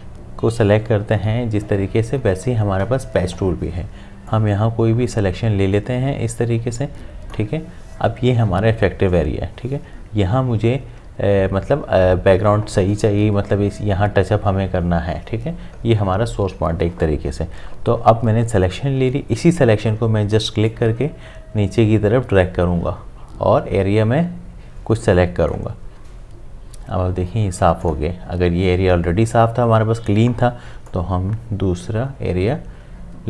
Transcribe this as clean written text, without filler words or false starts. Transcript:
को सेलेक्ट करते हैं जिस तरीके से, वैसे ही हमारे पास पैच टूल भी है। हम यहाँ कोई भी सिलेक्शन ले लेते हैं इस तरीके से, ठीक है। अब ये हमारा इफेक्टिव एरिया है, ठीक है। यहाँ मुझे मतलब बैकग्राउंड सही चाहिए, मतलब इस यहाँ टचअप हमें करना है, ठीक है। ये हमारा सोर्स पॉइंट है एक तरीके से। तो अब मैंने सिलेक्शन ले ली, इसी सिलेक्शन को मैं जस्ट क्लिक करके नीचे की तरफ ड्रैग करूँगा और एरिया में कुछ सेलेक्ट करूँगा। अब आप देखिए ये साफ़ हो गए। अगर ये एरिया ऑलरेडी साफ़ था, हमारे पास क्लीन था, तो हम दूसरा एरिया